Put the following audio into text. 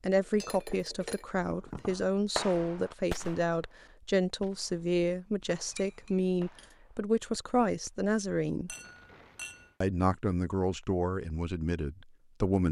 and every copyist of the crowd with his own soul that face endowed, gentle, severe, majestic, mean, but which was Christ the Nazarene. I knocked on the girl's door and was admitted. The woman